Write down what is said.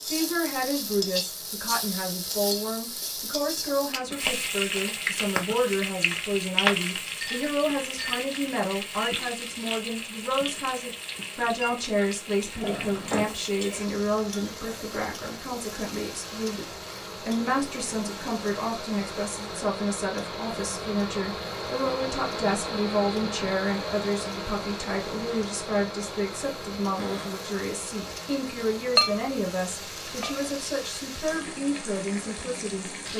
Caesar had his Brutus, the Cotton has his Bullworm, the Chorus Girl has her Pittsburgher, the Summer Border has his Poison Ivy, the Hero has his Carnegie Medal, Art has its Morgan, the Rose has its Fragile Chairs, Lace Petticoat, Lampshades, and irrelevant bric-a-brac are consequently excluded, and the master's sense of comfort often expresses itself in a set of office furniture, a roller-top desk, a revolving chair, and others of the puffy type Louis described as the accepted model of a luxurious seat. In fewer years than any of us, but she was of such superb input and simplicity that